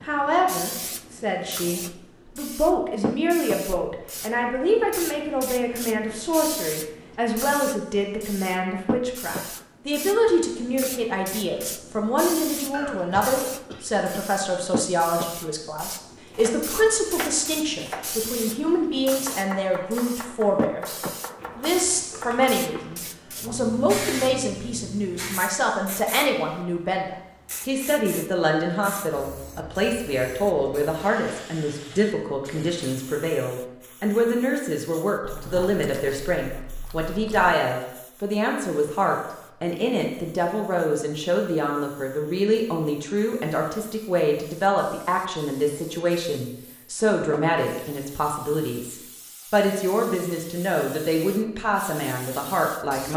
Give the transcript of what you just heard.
"However," said she, "the boat is merely a boat, and I believe I can make it obey a command of sorcery, as well as it did the command of witchcraft." "The ability to communicate ideas from one individual to another," said a professor of sociology to his class, "is the principal distinction between human beings and their brute forebears." This, for many reasons, was a most amazing piece of news to myself and to anyone who knew Benda. He studied at the London Hospital, a place, we are told, where the hardest and most difficult conditions prevailed, and where the nurses were worked to the limit of their strength. What did he die of? For the answer was heart, and in it the devil rose and showed the onlooker the really only true and artistic way to develop the action in this situation, so dramatic in its possibilities. But it's your business to know that they wouldn't pass a man with a heart like